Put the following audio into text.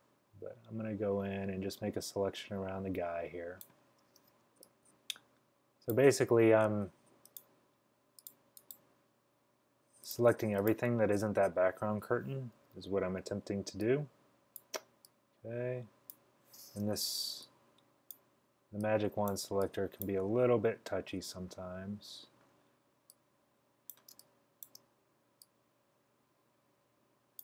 but I'm going to go in and just make a selection around the guy here. So basically I'm selecting everything that isn't that background curtain is what I'm attempting to do. Okay, and the magic wand selector can be a little bit touchy sometimes.